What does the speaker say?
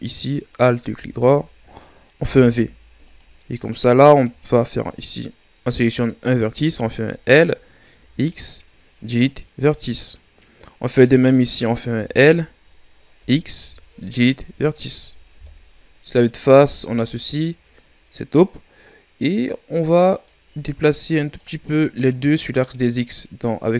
ici, Alt, clic droit, on fait un V. Et comme ça, là, on va faire ici, on sélectionne un vertice, on fait un L, X, digit, vertice. On fait de même ici, on fait un L, X, digit, vertice. Slide de face, on a ceci, c'est top. Et on va déplacer un tout petit peu les deux sur l'axe des X avec